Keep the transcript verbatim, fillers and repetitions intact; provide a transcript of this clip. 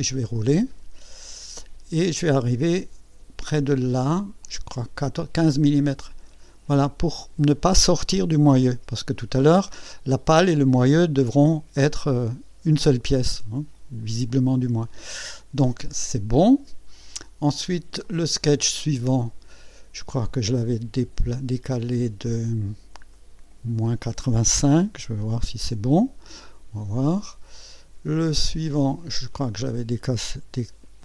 Je vais rouler et je vais arriver près de là, je crois quinze millimètres. Voilà, pour ne pas sortir du moyeu, parce que tout à l'heure, la pale et le moyeu devront être une seule pièce, hein, visiblement du moins. Donc c'est bon. Ensuite, le sketch suivant, je crois que je l'avais décalé de moins quatre-vingt-cinq, je vais voir si c'est bon. On va voir. Le suivant, je crois que j'avais décalé